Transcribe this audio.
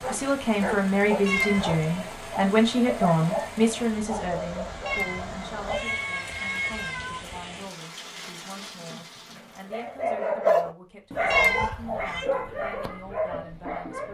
Priscilla came for a merry visit in June, and when she had gone, Mr. and Mrs. Irving, Paul and Charlotte came home with the line doors to be once more, and the echoes over the river were kept making the laughter that rang in the old garden behind the spring.